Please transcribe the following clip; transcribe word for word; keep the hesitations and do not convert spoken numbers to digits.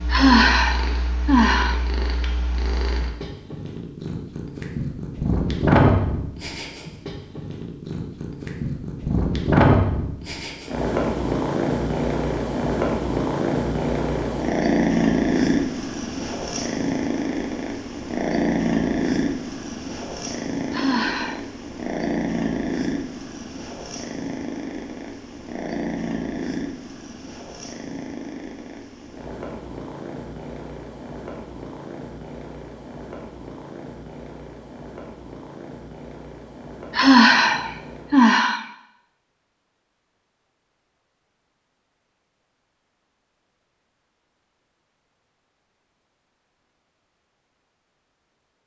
(no speech)